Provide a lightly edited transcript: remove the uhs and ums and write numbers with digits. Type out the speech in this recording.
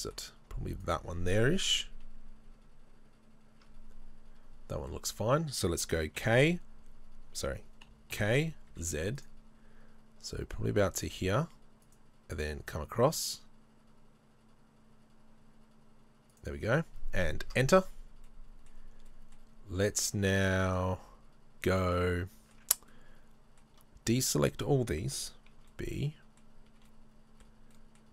it? Probably that one there-ish. That one looks fine. So let's go K, Z. So probably about to here, and then come across. There we go, and enter. Let's now go deselect all these, B,